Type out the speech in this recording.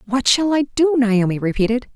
"What shall I do?" Naomi repeated.